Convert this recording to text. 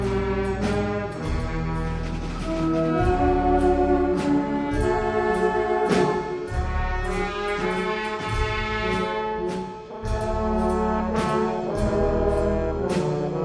(no speech)